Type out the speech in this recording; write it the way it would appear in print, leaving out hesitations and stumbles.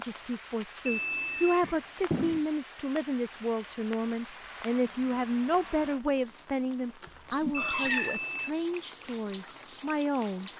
Majesty, forsooth. You have but 15 minutes to live in this world, Sir Norman, and if you have no better way of spending them, I will tell you a strange story, my own,